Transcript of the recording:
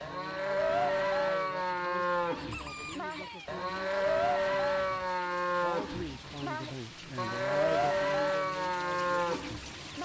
All three spawned the bank, and the large